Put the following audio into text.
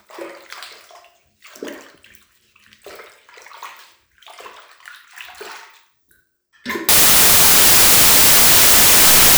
(no speech)